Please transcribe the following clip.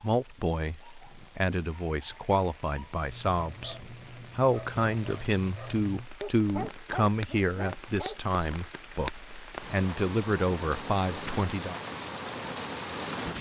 "Maltboy," added a voice qualified by sobs. "How kind of him to come here at this time," and delivered over $5 $20.